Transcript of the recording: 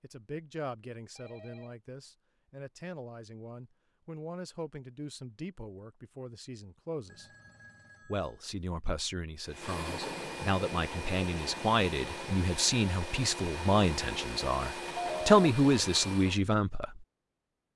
It's a big job getting settled in like this, and a tantalizing one when one is hoping to do some depot work before the season closes. Well, Signor Pastrini, said Franz, now that my companion is quieted, and you have seen how peaceful my intentions are, tell me, who is this Luigi Vampa?